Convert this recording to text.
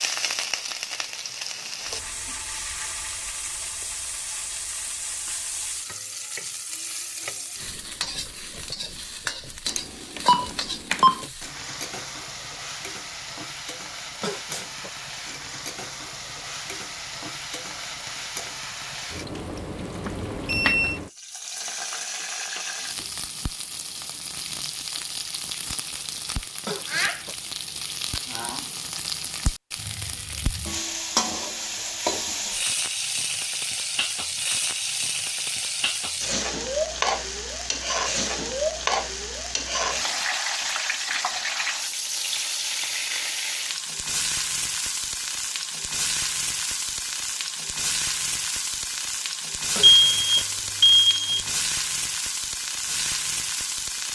(no speech)